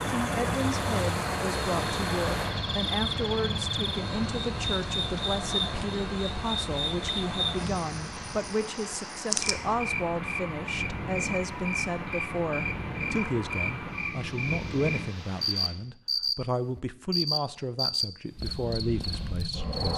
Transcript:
Edwin's head was brought to York, and afterwards taken into the church of the blessed Peter the Apostle, which he had begun, but which his successor Oswald finished, as has been said before. Till he is gone, I shall not do anything about the island, but I will be fully master of that subject before I leave this place.